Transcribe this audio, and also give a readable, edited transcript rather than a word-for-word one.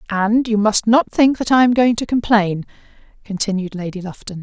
"And you must not think that I am going to complain," continued Lady Lufton.